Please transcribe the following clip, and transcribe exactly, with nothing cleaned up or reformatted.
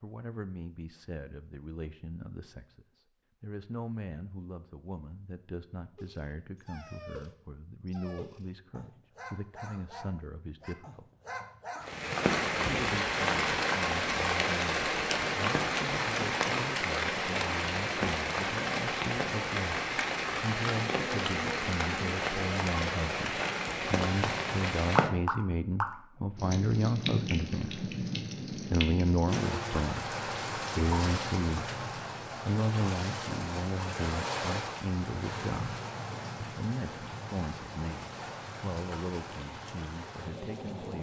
For whatever may be said of the relation of the sexes, there is no man who loves a woman that does not desire to come to her for the renewal of his courage, for the cutting asunder of his difficulties. And the dark Maisie maiden will find her young husband again, and Leonora will return, fair and serene, and loving like one of the first angels of God. The next scorns his name. Well, the little things change that have taken place